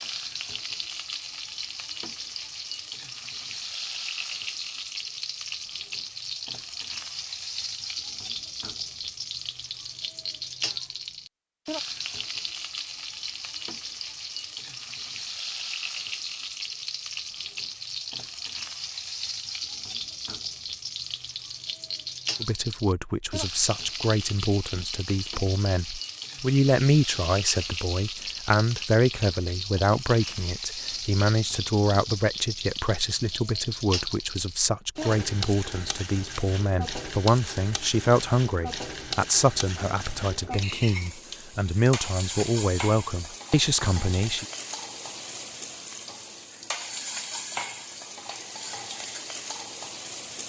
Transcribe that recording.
Bit of wood which was of such great importance to these poor men. "Will you let me try?" said the boy, and very cleverly, without breaking it, he managed to draw out the wretched yet precious little bit of wood which was of such great importance to these poor men. For one thing, she felt hungry. At Sutton her appetite had been keen, and meal times were always welcome. Gracious company,